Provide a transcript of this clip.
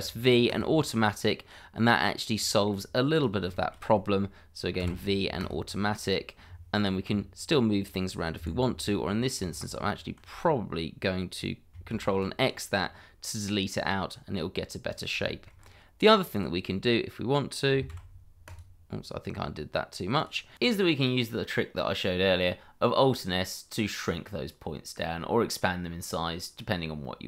V and automatic, and that actually solves a little bit of that problem. So again, V and automatic, and then we can still move things around if we want to, or in this instance, I'm actually probably going to Control and X that to delete it out, and it'll get a better shape. The other thing that we can do if we want to, oops, I think I did that too much, is that we can use the trick that I showed earlier of Alt and S to shrink those points down or expand them in size, depending on what you